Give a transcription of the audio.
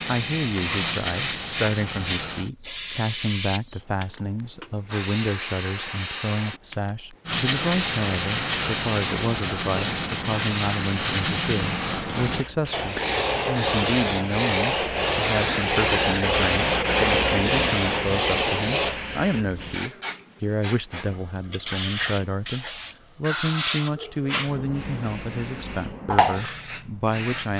I hear you, he cried, starting from his seat, casting back the fastenings of the window shutters and throwing up the sash. The device, however, so far as it was a device for causing Madeline to interfere, was successful. Yes, indeed, you know me. You have some purpose in your brain. Some strangers coming close up to him. I am no thief. Here, I wish the devil had this woman, cried Arthur. Love him too much to eat more than you can help at his expense, Berber, by which I